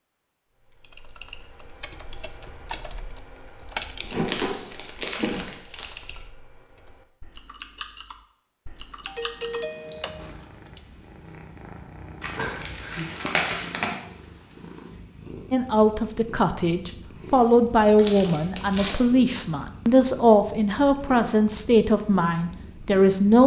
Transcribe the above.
Out of the cottage, followed by a woman and a policeman. Wanders off in her present state of mind, there is no